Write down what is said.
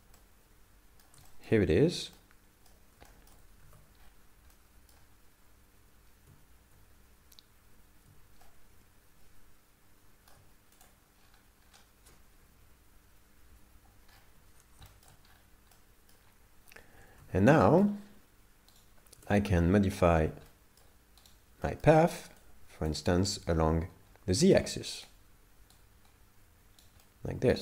Here it is. And now I can modify my path, for instance, along the z-axis, like this.